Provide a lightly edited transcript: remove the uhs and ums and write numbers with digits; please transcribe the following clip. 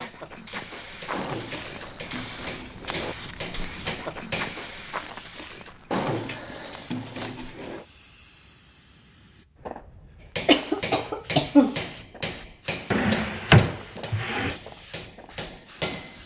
(no speech)